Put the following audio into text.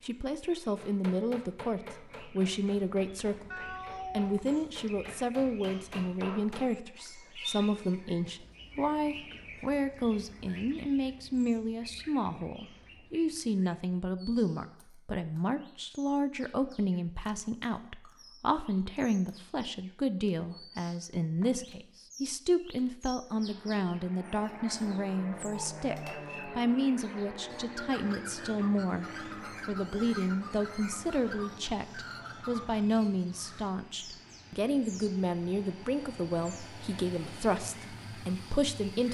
She placed herself in the middle of the court, where she made a great circle, and within it she wrote several words in Arabian characters, some of them ancient. Why, where it goes in, it makes merely a small hole. You see nothing but a blue mark, but a much larger opening in passing out, often tearing the flesh a good deal, as in this case. He stooped and felt on the ground in the darkness and rain for a stick, by means of which to tighten it still more, for the bleeding, though considerably checked, was by no means staunched. Getting the good man near the brink of the well, he gave him a thrust, and pushed him into